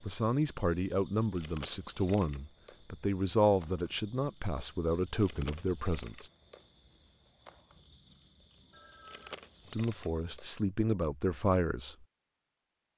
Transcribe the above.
Lasani's party outnumbered them 6-1, but they resolved that it should not pass without a token of their presence. In the forest, sleeping about their fires.